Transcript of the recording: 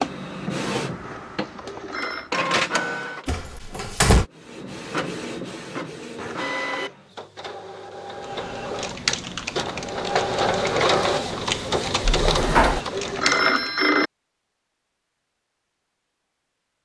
(no speech)